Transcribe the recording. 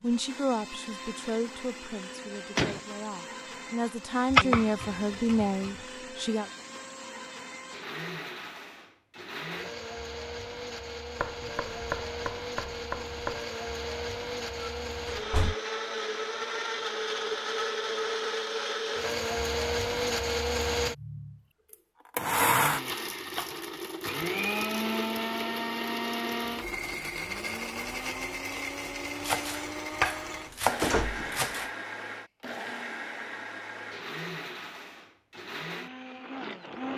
When she grew up, she was betrothed to a prince who lived a great way off, and as the time drew near for her to be married, she got...